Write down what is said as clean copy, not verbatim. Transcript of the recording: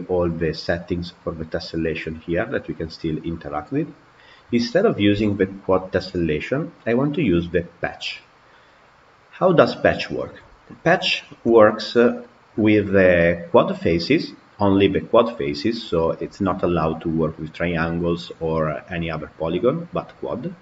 all the settings for the tessellation here that we can still interact with. Instead of using the quad tessellation, I want to use the patch. How does patch work? Patch works with the quad faces, only the quad faces, so it's not allowed to work with triangles or any other polygon but quad.